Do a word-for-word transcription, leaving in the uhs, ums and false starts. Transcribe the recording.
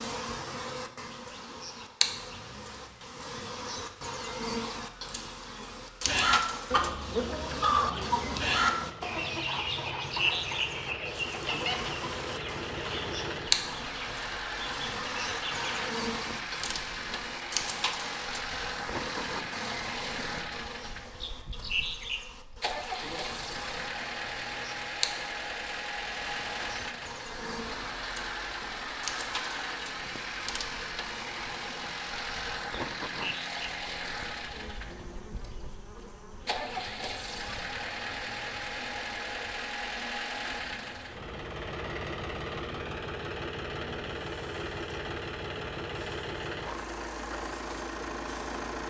(no speech)